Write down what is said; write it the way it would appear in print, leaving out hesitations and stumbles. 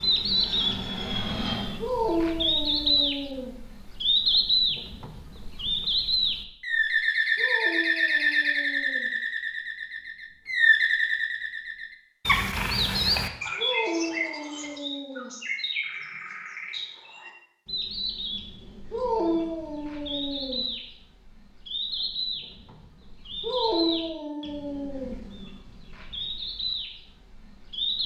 (no speech)